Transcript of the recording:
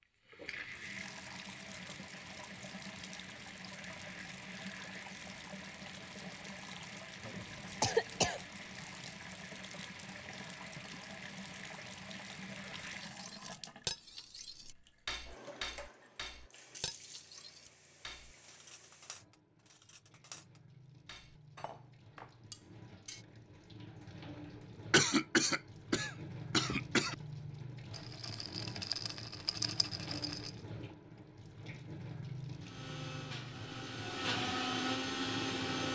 (no speech)